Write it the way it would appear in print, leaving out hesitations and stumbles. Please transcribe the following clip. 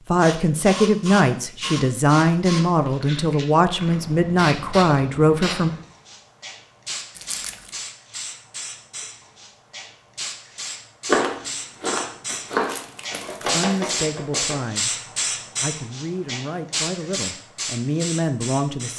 5 consecutive nights she designed and modeled until the watchman's midnight cry drove her from unmistakable pride. I could read and write quite a little, and me and the men belonged to the